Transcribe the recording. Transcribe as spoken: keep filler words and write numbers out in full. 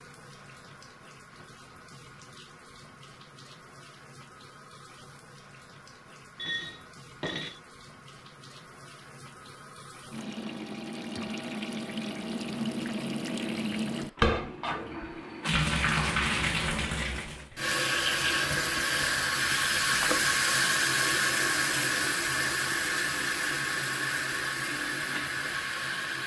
(no speech)